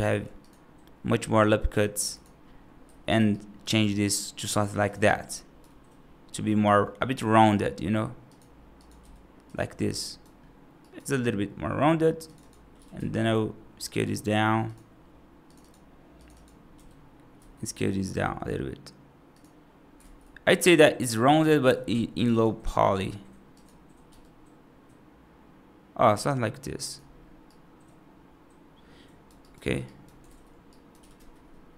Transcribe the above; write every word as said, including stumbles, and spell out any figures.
have much more loop cuts and change this to something like that, to be more a bit rounded, you know, like this. It's a little bit more rounded, and then I'll scale this down and scale this down a little bit. I'd say that it's rounded but in low poly. Oh, something like this. Okay.